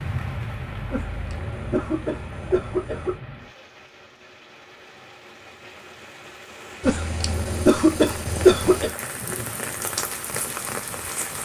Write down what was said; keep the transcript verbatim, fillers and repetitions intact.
(no speech)